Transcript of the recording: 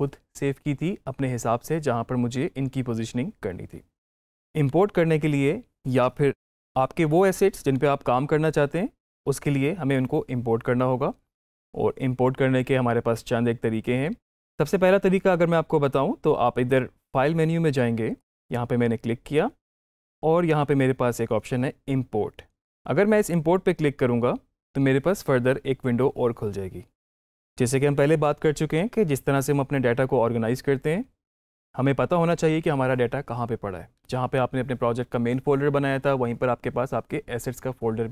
खुद सेव की थी अपने हिसाब से, जहाँ पर मुझे इनकी पोजीशनिंग करनी थी। इंपोर्ट करने के लिए या फिर आपके वो एसेट्स जिन पे आप काम करना चाहते हैं उसके लिए हमें उनको इंपोर्ट करना होगा। और इंपोर्ट करने के हमारे पास चंद एक तरीके हैं। सबसे पहला तरीका अगर मैं आपको बताऊं तो आप इधर फाइल मेन्यू में जाएंगे, यहाँ पे मैंने क्लिक किया और यहाँ पे मेरे पास एक ऑप्शन है इंपोर्ट। अगर मैं इस इंपोर्ट पे क्लिक करूँगा तो मेरे पास फर्दर एक विंडो और खुल जाएगी। जैसे कि हम पहले बात कर चुके हैं कि जिस तरह से हम अपने डाटा को ऑर्गेनाइज़ करते हैं, हमें पता होना चाहिए कि हमारा डाटा कहाँ पे पड़ा है। जहाँ पे आपने अपने प्रोजेक्ट का मेन फोल्डर बनाया था वहीं पर आपके पास आपके एसेट्स का फोल्डर